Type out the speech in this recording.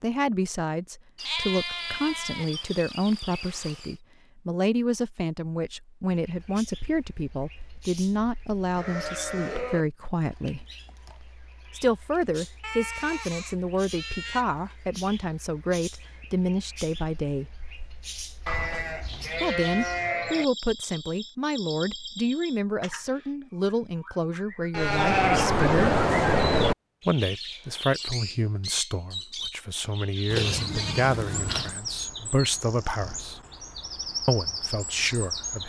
They had, besides, to look constantly to their own proper safety. Milady was a phantom which, when it had once appeared to people, did not allow them to sleep very quietly. Still further, his confidence in the worthy Picard, at one time so great, diminished day by day. Well then, we will put simply, my lord, do you remember a certain little enclosure where your life was spared? One day, this frightful human storm, which for so many years had been gathering in France, burst over Paris. No one felt sure of